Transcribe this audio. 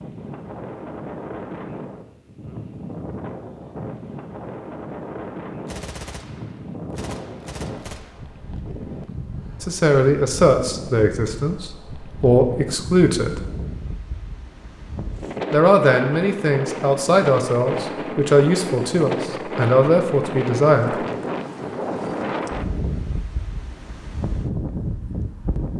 Necessarily asserts their existence or excludes it. There are then many things outside ourselves which are useful to us and are therefore to be desired.